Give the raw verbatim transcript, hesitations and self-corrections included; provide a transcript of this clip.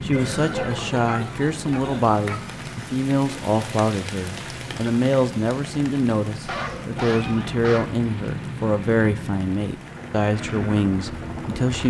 She was such a shy, fearsome little body, the females all flouted her, and the males never seemed to notice that there was material in her for a very fine mate, disguised her wings until she